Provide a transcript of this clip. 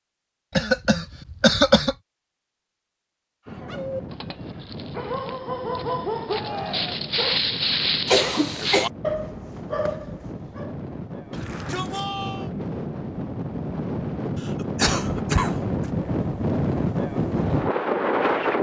(no speech)